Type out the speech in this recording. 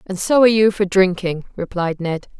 "And so are you for drinking," replied Ned.